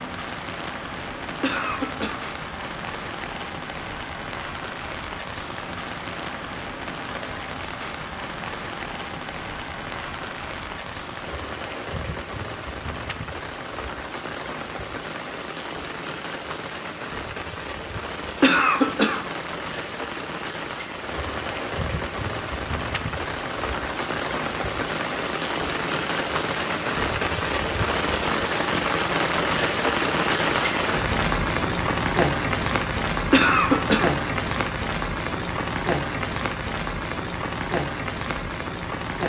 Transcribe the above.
(no speech)